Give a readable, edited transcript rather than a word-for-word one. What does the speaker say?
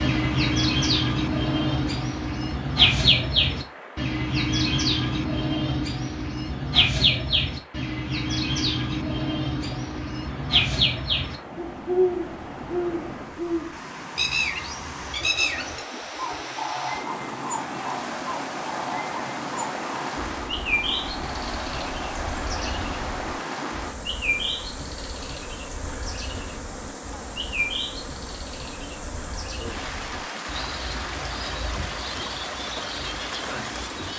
(no speech)